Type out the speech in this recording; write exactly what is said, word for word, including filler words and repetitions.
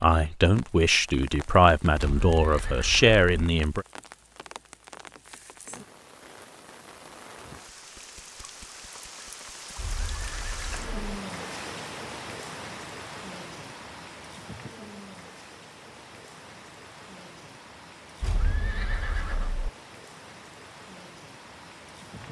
I don't wish to deprive Madame Dor of her share in the embrace.